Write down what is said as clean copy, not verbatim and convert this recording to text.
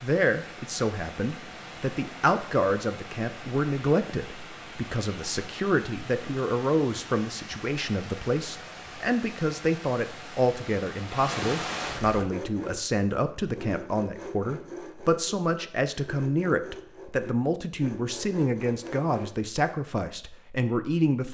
There, it so happened that the outguards of the camp were neglected, because of the security that here arose from the situation of the place, and because they thought it altogether impossible, not only to ascend up to the camp on that quarter, but so much as to come near it, that the multitude were sinning against God as they sacrificed, and were eating before